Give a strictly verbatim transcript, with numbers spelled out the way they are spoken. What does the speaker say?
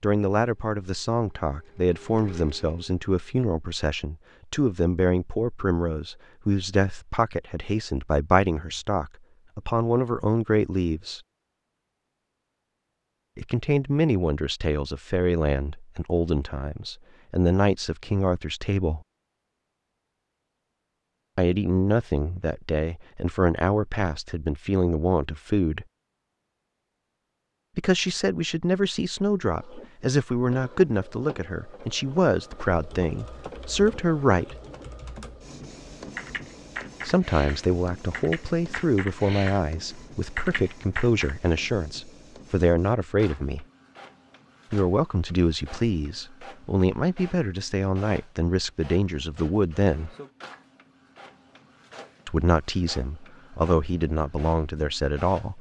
During the latter part of the song talk, they had formed themselves into a funeral procession, two of them bearing poor Primrose, whose death Pocket had hastened by biting her stalk upon one of her own great leaves. It contained many wondrous tales of fairyland and olden times, and the knights of King Arthur's table. I had eaten nothing that day, and for an hour past had been feeling the want of food. Because she said we should never see Snowdrop, as if we were not good enough to look at her, and she was, the proud thing. Served her right. Sometimes they will act a whole play through before my eyes, with perfect composure and assurance, for they are not afraid of me. You are welcome to do as you please, only it might be better to stay all night than risk the dangers of the wood then. Would not tease him, although he did not belong to their set at all,